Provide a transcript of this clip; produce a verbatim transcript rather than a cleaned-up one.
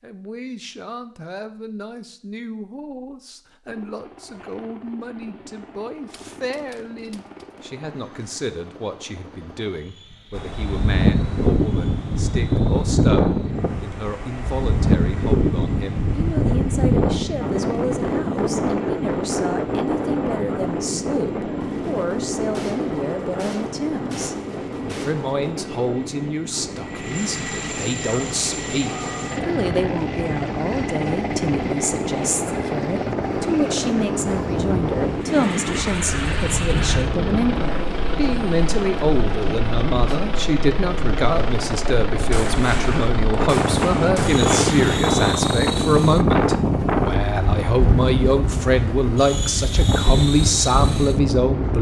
And we shan't have a nice new horse and lots of gold money to buy Fairlin. She had not considered what she had been doing, whether he were man or woman, stick or stone, in her involuntary hold on him. You know the inside of a ship as well as a house, and we never saw anything better than a sloop, or sailed anywhere but on the Thames. Never mind holes in your stockings, they don't speak. Surely they won't be out all day, timidly suggests the curate, to which she makes no rejoinder, till Mister Shenstone puts it in the shape of an inquiry. Being mentally older than her mother, she did not regard Missus Durbeyfield's matrimonial hopes for her in a serious aspect for a moment. Well, I hope my young friend will like such a comely sample of his own blood.